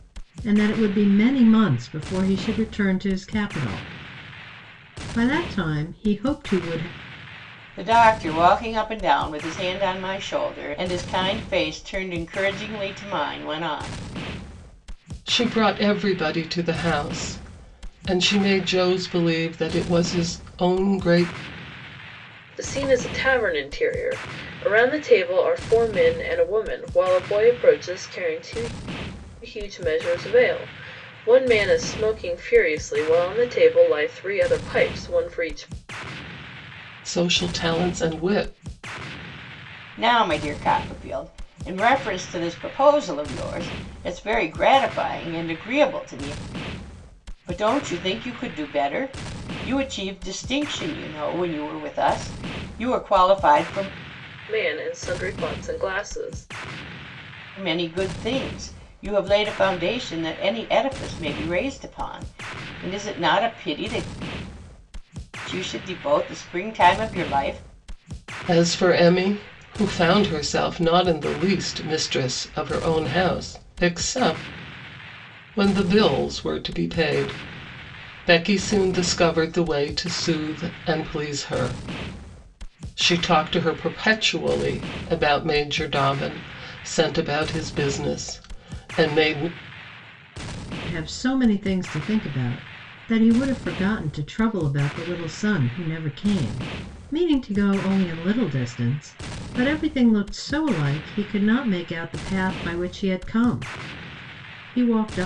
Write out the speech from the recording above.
and that it would be many months before he should return to his capital. By that time he hoped he would. The doctor, walking up and down with his hand on my shoulder and his kind face turned encouragingly to mine, went on. She brought everybody to the house, and she made Joes believe that it was his own great... The scene is a tavern interior. Around the table are 4 men and a woman, while a boy approaches carrying 2 huge measures of ale. One man is smoking furiously, while on the table lie 3 other pipes, one for each. Social talents and wit. Now, my dear Copperfield, in reference to this proposal of yours, it's very gratifying and agreeable to me. But don't you think you could do better? You achieved distinction, you know, when you were with us. You were qualified for man in sundry pots and glasses. Many good things. You have laid a foundation that any edifice may be raised upon. And is it not a pity that you should devote the springtime of your life? As for Emmy, who found herself not in the least mistress of her own house, except when the bills were to be paid, Becky soon discovered the way to soothe and please her. She talked to her perpetually about Major Dobbin, sent about his business, and made have so many things to think about that he would have forgotten to trouble about the little son who never came, meaning to go only a little distance, but everything looked so alike he could not make out the path by which he had come. He walked